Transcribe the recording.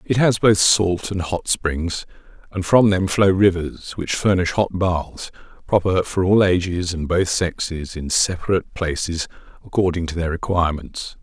It has both salt and hot springs, and from them flow rivers which furnish hot baths, proper for all ages and both sexes in separate places according to their requirements.